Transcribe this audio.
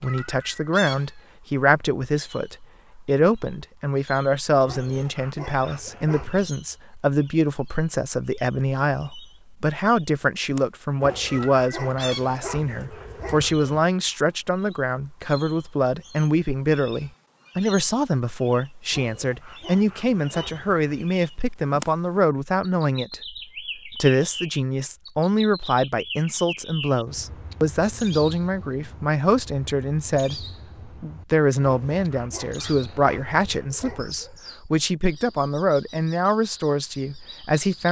When he touched the ground, he rapped it with his foot. It opened, and we found ourselves in the enchanted palace, in the presence of the beautiful princess of the Ebony Isle. But how different she looked from what she was when I had last seen her, for she was lying stretched on the ground, covered with blood, and weeping bitterly. "I never saw them before," she answered, "and you came in such a hurry that you may have picked them up on the road without knowing it." To this the genius only replied by insults and blows. I was thus indulging my grief. My host entered and said, "There is an old man downstairs who has brought your hatchet and slippers, which he picked up on the road, and now restores to you, as he found